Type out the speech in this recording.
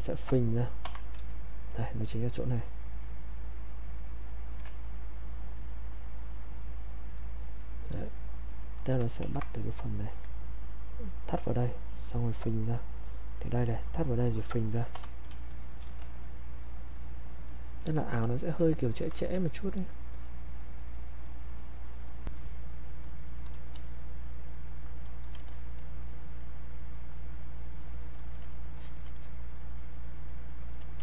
sẽ phình ra. Đây, nó chính là chỗ này. Đấy. Theo nó sẽ bắt từ cái phần này, thắt vào đây, xong rồi phình ra. Từ đây này, thắt vào đây rồi phình ra. Tức là áo nó sẽ hơi kiểu trễ một chút ấy.